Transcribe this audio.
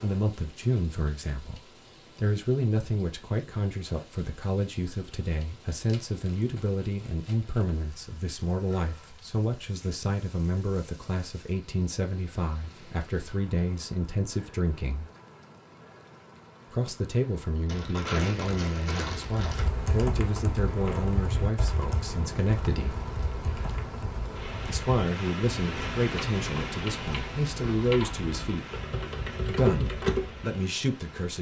In the month of June, for example, there is really nothing which quite conjures up for the college youth of today a sense of the mutability and impermanence of this mortal life so much as the sight of a member of the class of 1875 after 3 days' intensive drinking. Across the table from you will be a Grand Army man and his wife, going to visit their boy owner's wife's folks in Schenectady. The squire, who had listened with great attention up to this point, hastily rose to his feet. "A gun! Let me shoot the cursed